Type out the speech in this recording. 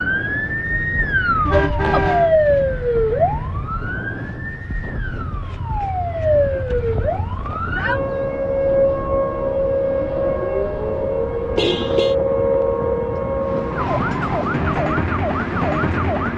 (no speech)